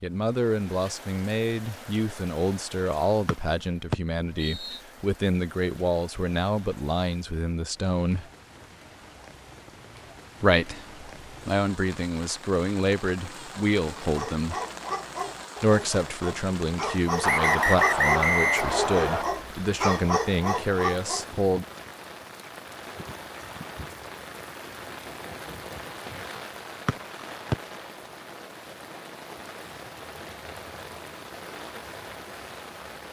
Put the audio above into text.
Yet Mother and Blossoming Maid, Youth and Oldster, all the pageant of humanity within the great walls were now but lines within the stone. Right. My own breathing was growing labored. We'll hold them. Nor except for the trembling cubes that made the platform on which we stood, did this shrunken thing carry us, hold.